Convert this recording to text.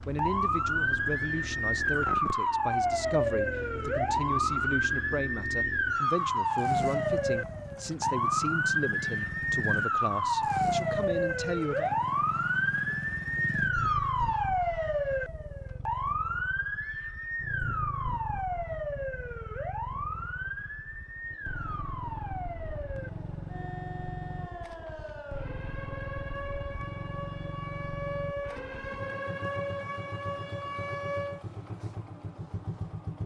When an individual has revolutionized therapeutics by his discovery of the continuous evolution of brain matter, conventional forms are unfitting, since they would seem to limit him to one of a class. I shall come in and tell you about...